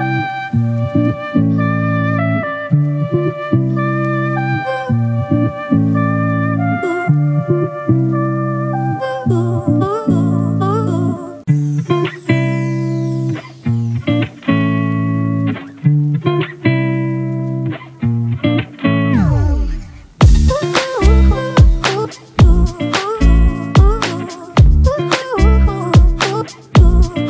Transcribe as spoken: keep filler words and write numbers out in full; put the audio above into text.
Ooh.